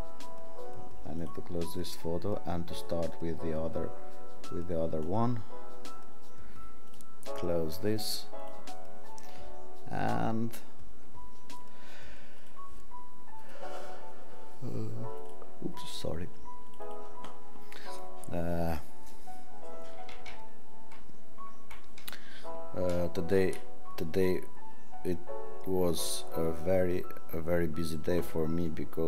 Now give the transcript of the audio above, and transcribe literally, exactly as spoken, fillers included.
I need to close this photo and to start with the other with the other one. Close this, and uh, oops, sorry. Uh, uh, today, today it was a very a very busy day for me because